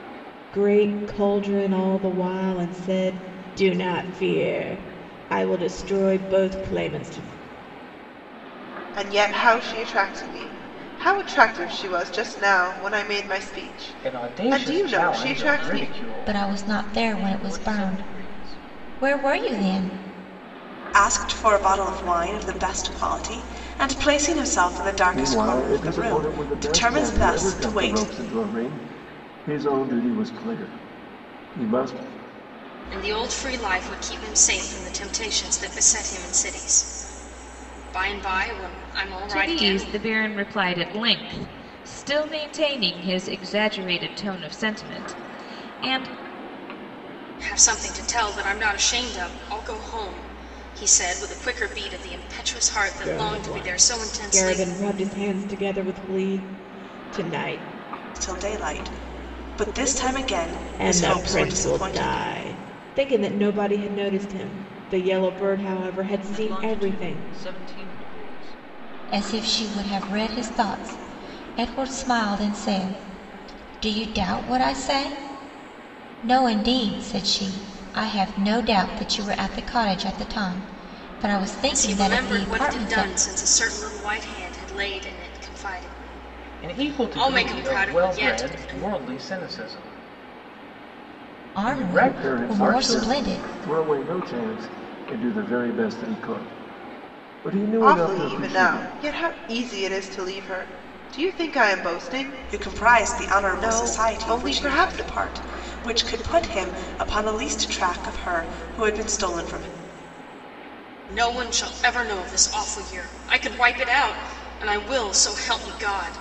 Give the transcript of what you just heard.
great cauldron all the while, and said, "Do not fear. I will destroy both claimants." And yet how she attracted me. How attractive she was just now when I made my speech. And do you know, she attracts me. But I was not there when it was burned. Where were you then? Asked for a bottle of wine of the best quality, and placing himself in the darkest corner of the room, determined thus to wait. His own duty was clear. He must. And the old free life would keep him safe from the temptations that beset him in cities. By and by, when I'm all right again... To these, the Baron replied at length, still maintaining his exaggerated tone of sentiment, and... have something to tell that I'm not ashamed of. I'll go home, he said, with a quicker beat of the impetuous heart that longed to be there so intensely. Garrigan rubbed his hands together with glee. Tonight. Till daylight. But this time again, his hopes were disappointed. Die. Thinking that nobody had noticed him. The yellow bird, however, had seen everything. As if she would have read his thoughts, Edward smiled and said, "Do you doubt what I say?" "No, indeed," said she. "I have no doubt that you were at the cottage at the time, but I was thinking that if the apartment..." What it had done since a certain little white hand had laid in it, confided. An equal degree of well-bred and worldly cynicism. Armwood were more splendid. Throw away no chance and do the very best that he could. But he knew awfully even now, yet how easy it is to leave her. Do you think I am boasting? Who comprised the honorable society only perhaps a part, which could put him upon the least track of her who had been stolen from him. No one shall ever know of this awful year. I could wipe it out, and I will, so help me God.